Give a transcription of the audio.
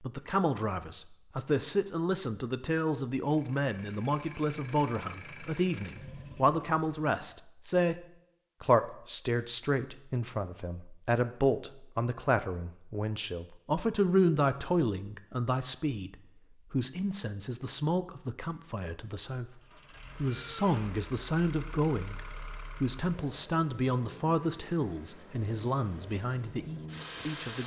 but the camel drivers, as they sit and listen to the tales of the old men in the marketplace of Bodrahan at evening, while the camels rest, say..." Clark stared straight in front of him at a bolt on the clattering windshield. "Offer to ruin thy toiling and thy speed, whose incense is the smoke of the campfire to the south, whose song is the sound of going, whose temples stand beyond the farthest hills in his lands behind the each of the